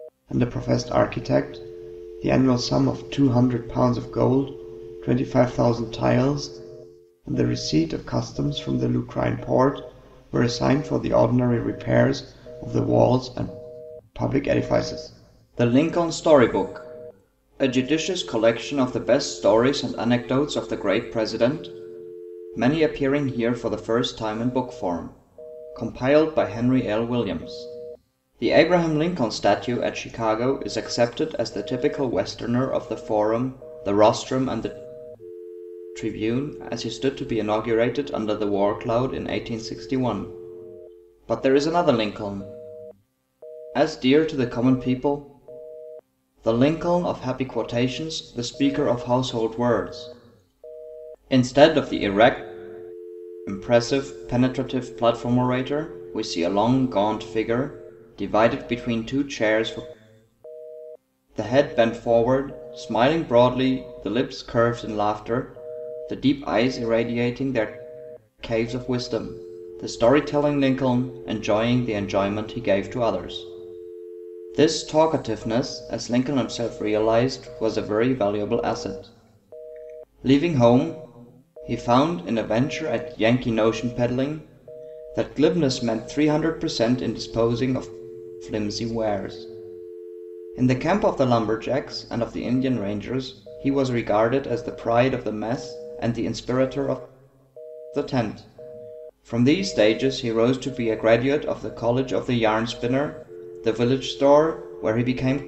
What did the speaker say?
and a professed architect, the annual sum of 200 pounds of gold, 25,000 tiles, and the receipt of customs from the Lucrine port were assigned for the ordinary repairs of the walls and public edifices. The Lincoln Storybook, a judicious collection of the best stories and anecdotes of the great president, many appearing here for the first time in book form, compiled by Henry L. Williams. The Abraham Lincoln statue at Chicago is accepted as the typical Westerner of the Forum, the Rostrum, and the Tribune, as he stood to be inaugurated under the war cloud in 1861. But there is another Lincoln, as dear to the common people, the Lincoln of happy quotations, the speaker of household words. Instead of the erect, impressive, penetrative platform orator, we see a long, gaunt figure, divided between two chairs, the head bent forward, smiling broadly, the lips curved in laughter, the deep eyes irradiating their caves of wisdom, the storytelling Lincoln enjoying the enjoyment he gave to others. This talkativeness, as Lincoln himself realized, was a very valuable asset. Leaving home, he found in a venture at Yankee notion peddling that glibness meant 300% in disposing of flimsy wares. In the camp of the lumberjacks and of the Indian Rangers, he was regarded as the pride of the mess and the inspirator of the tent. From these stages he rose to be a graduate of the College of the Yarn Spinner, the village store, where he became